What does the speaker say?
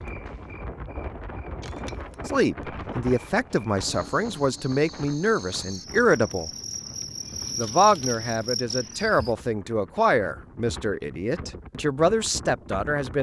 Sleep, and the effect of my sufferings was to make me nervous and irritable. The Wagner habit is a terrible thing to acquire, Mr. Idiot. Your brother's stepdaughter has been